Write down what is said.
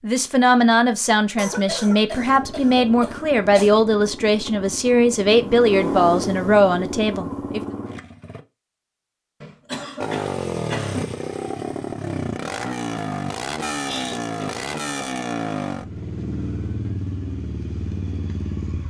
This phenomenon of sound transmission may perhaps be made more clear by the old illustration of a series of 8 billiard balls in a row on a table.